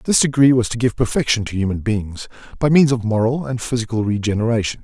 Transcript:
This degree was to give perfection to human beings by means of moral and physical regeneration.